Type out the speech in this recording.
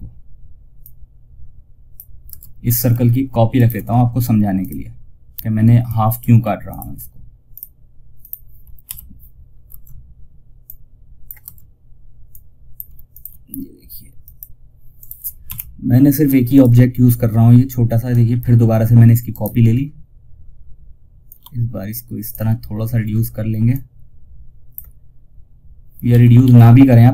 इस सर्कल की कॉपी रख लेता हूं आपको समझाने के लिए कि मैंने हाफ क्यों काट रहा हूं इसको। ये देखिए मैंने सिर्फ एक ही ऑब्जेक्ट यूज कर रहा हूं, ये छोटा सा। देखिए फिर दोबारा से मैंने इसकी कॉपी ले ली। इस बार इसको इस तरह थोड़ा सा रिड्यूस कर लेंगे, या रिड्यूस ना भी करें आप